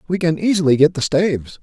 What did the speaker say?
we can easily get the staves.